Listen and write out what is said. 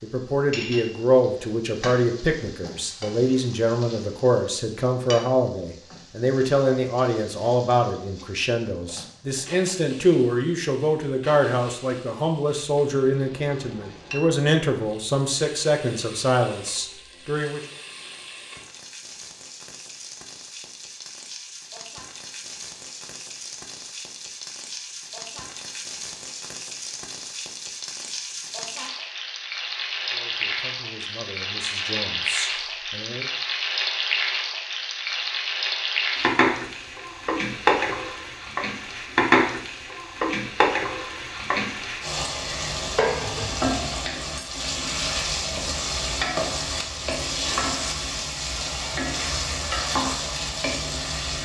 It purported to be a grove to which a party of picnickers, the ladies and gentlemen of the chorus, had come for a holiday, and they were telling the audience all about it in crescendos. This instant, too, or you shall go to the guardhouse like the humblest soldier in the cantonment. There was an interval, some 6 seconds of silence, during which to accompany his mother and Mrs. Jones.